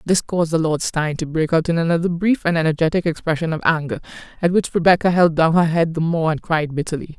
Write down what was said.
This caused the Lord Stein to break out in another brief and energetic expression of anger, at which Rebecca held down her head the more and cried bitterly.